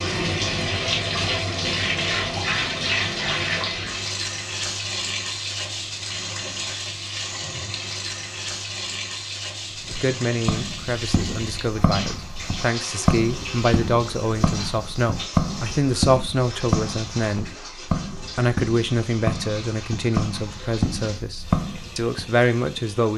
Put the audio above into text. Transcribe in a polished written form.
Good many crevices undiscovered by us, thanks to Ski, and by the dogs owing to the soft snow. I think the soft snow trouble is at an end, and I could wish nothing better than a continuance of the present surface. It looks very much as though